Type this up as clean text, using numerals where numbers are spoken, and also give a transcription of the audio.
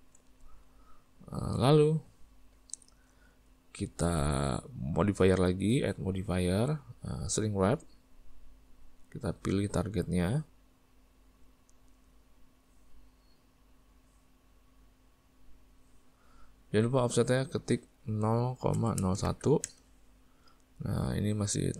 Lalu kita modifier lagi, add modifier, string wrap. Kita pilih targetnya. Jangan lupa offsetnya ketik 0,01. Nah, ini masih